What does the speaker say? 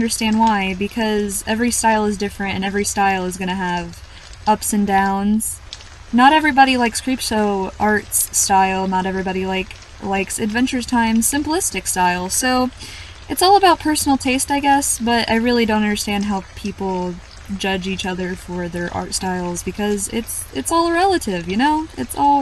understand why, because every style is different and every style is going to have ups and downs. Not everybody likes Creepshow Art's style, not everybody likes Adventure Time's simplistic style, so it's all about personal taste, I guess, but I really don't understand how people judge each other for their art styles, because it's all relative, you know? It's all